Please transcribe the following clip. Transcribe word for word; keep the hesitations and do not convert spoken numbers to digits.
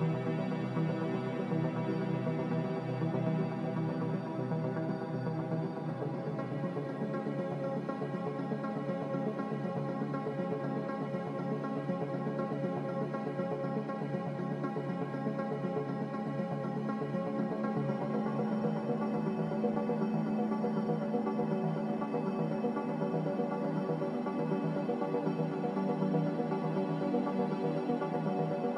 (no speech)